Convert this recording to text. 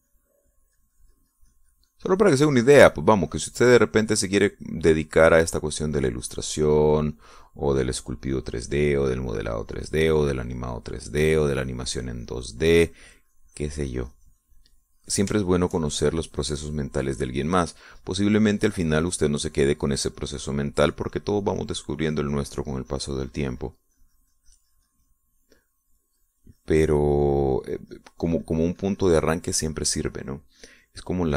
Solo para que se den una idea, pues vamos, que si usted de repente se quiere dedicar a esta cuestión de la ilustración, o del esculpido 3D, o del modelado 3D, o del animado 3D, o de la animación en 2D, qué sé yo. Siempre es bueno conocer los procesos mentales de alguien más. Posiblemente al final usted no se quede con ese proceso mental porque todos vamos descubriendo el nuestro con el paso del tiempo. Pero como un punto de arranque siempre sirve, ¿no? Es como